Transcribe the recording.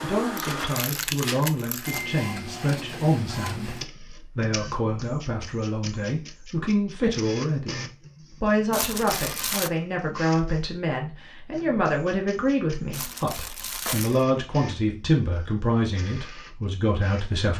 Dogs are tied to a long length of chain stretched on the sand. They are coiled up after a long day, looking fitter already. Boys ought to rough it, or they never grow up into men, and your mother would have agreed with me. Hut, and the large quantity of timber comprising it, was got out this afternoon.